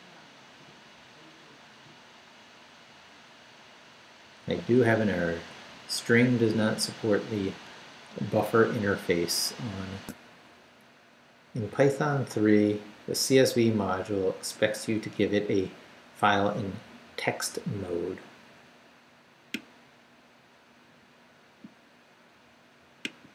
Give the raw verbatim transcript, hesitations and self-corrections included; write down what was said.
I do have an error. String does not support the buffer interface on. In Python three, the C S V module expects you to give it a file in text mode.